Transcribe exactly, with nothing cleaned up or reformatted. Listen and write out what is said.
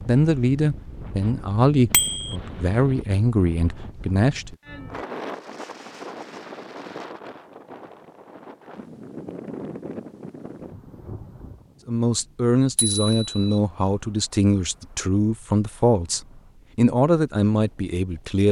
Then the leader, then Ali, got very angry and gnashed a most earnest desire to know how to distinguish the true from the false, in order that I might be able clearly